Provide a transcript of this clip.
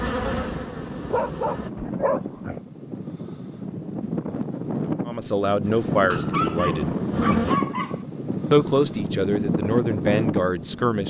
Thomas allowed no fires to be lighted. So close to each other that the Northern Vanguard skirmished